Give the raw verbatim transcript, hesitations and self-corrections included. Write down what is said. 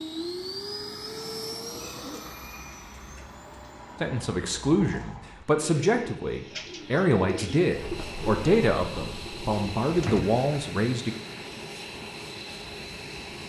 Sentence of exclusion. But subjectively, aerolites did, or data of them, bombarded the walls raised